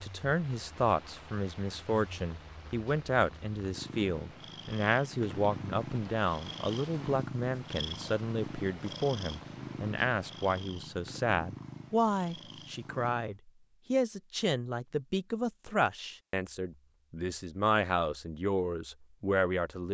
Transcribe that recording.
To turn his thoughts from his misfortune, he went out into this field, and as he was walking up and down, a little black mannikin suddenly appeared before him, and asked why he was so sad. "Why," she cried, "he has a chin like the beak of a thrush." He answered, "This is my house and yours, where we are to live.